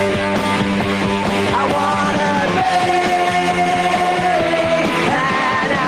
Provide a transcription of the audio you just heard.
(no speech)